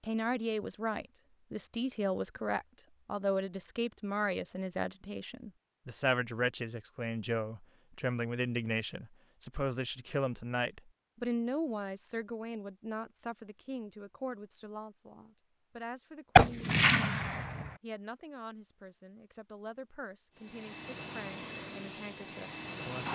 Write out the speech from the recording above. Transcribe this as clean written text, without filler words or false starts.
Thénardier was right. This detail was correct, although it had escaped Marius in his agitation. "The savage wretches!" exclaimed Joe, trembling with indignation. "Suppose they should kill him tonight." But in no wise Sir Gawain would not suffer the king to accord with Sir Launcelot. But as for the queen, he had nothing on his person except a leather purse containing 6 francs and his handkerchief.